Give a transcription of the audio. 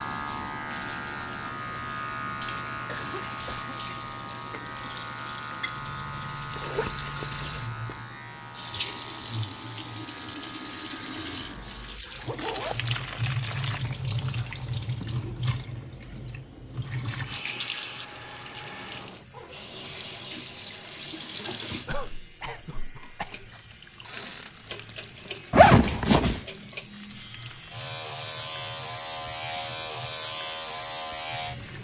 (no speech)